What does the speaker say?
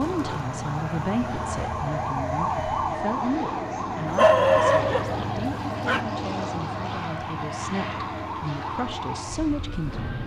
One entire side of a banquet set in the room fell inwards, and afterwards the dainty folding chairs and folding tables snapped, and they crushed her so much kindling